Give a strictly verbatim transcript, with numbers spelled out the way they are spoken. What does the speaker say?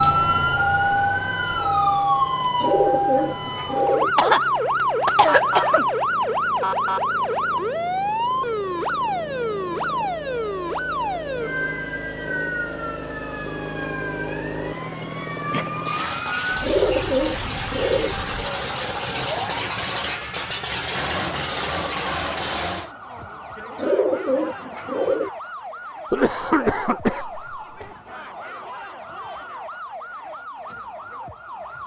(no speech)